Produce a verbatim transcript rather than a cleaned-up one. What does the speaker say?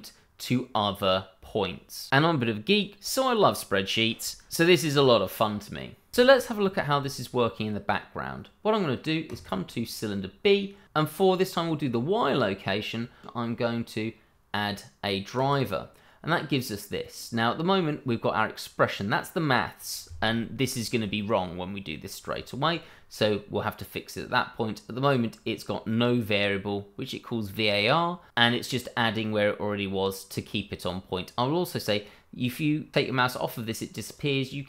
to other points. And I'm a bit of a geek, so I love spreadsheets, so this is a lot of fun to me. So let's have a look at how this is working in the background. What I'm going to do is come to cylinder B, and for this time we'll do the Y location. I'm going to add a driver, and that gives us this. Now at the moment we've got our expression, that's the maths, and this is going to be wrong when we do this straight away, so we'll have to fix it at that point. At the moment it's got no variable, which it calls V A R, and it's just adding where it already was to keep it on point. I will also say if you take your mouse off of this it disappears. You